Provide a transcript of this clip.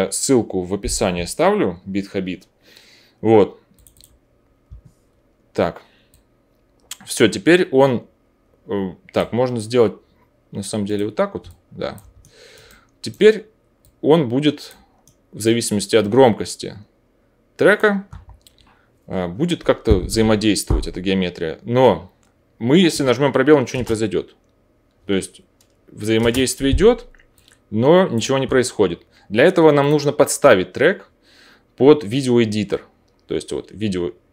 Ссылку в описании ставлю, BitHabit. Вот. Так. Все, теперь он... Так, можно сделать на самом деле вот так вот. Да. Теперь он будет, в зависимости от громкости трека, будет как-то взаимодействовать, эта геометрия. Но мы, если нажмем пробел, ничего не произойдет. То есть взаимодействие идет, но ничего не происходит. Для этого нам нужно подставить трек под видеоэдитор. То есть вот